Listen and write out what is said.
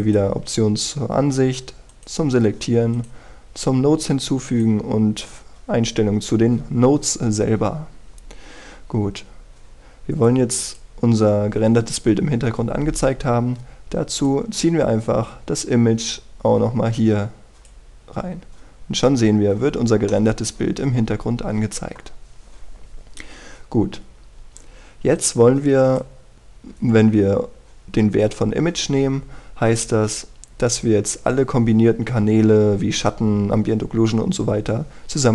wieder Optionen zur Ansicht, zum Selektieren, zum Nodes hinzufügen und Einstellungen zu den Nodes selber. Gut, wir wollen jetzt unser gerendertes Bild im Hintergrund angezeigt haben. Dazu ziehen wir einfach das Image auch nochmal hier rein. Und schon sehen wir, wird unser gerendertes Bild im Hintergrund angezeigt. Gut, jetzt wollen wir, wenn wir den Wert von Image nehmen, heißt das, dass wir jetzt alle kombinierten Kanäle wie Schatten, Ambient Occlusion und so weiter zusammen